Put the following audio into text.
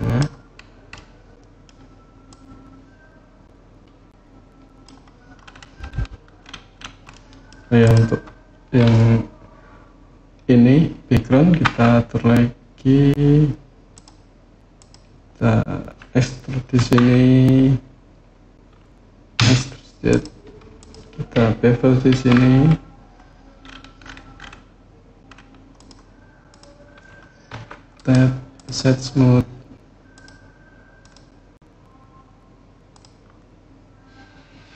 Nah ya, untuk yang ini background kita atur lagi, kita extrude di sini, extrude, kita bevel di sini, tab set smooth,